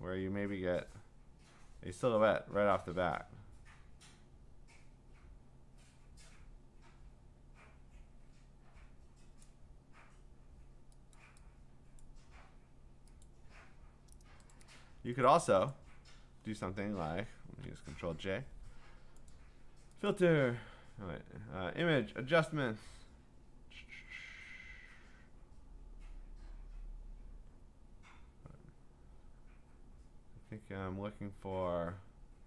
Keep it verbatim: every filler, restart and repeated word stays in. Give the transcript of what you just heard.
where you maybe get a silhouette right off the bat. You could also do something like, let me use Control J, filter, oh wait, uh, image adjustments. I think I'm looking for